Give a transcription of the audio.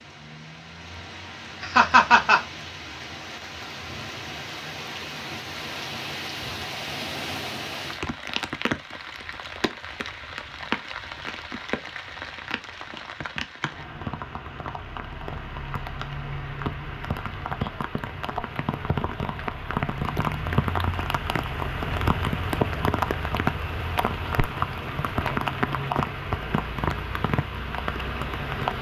(no speech)